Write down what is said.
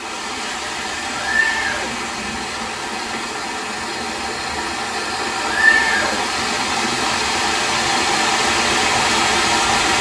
(no speech)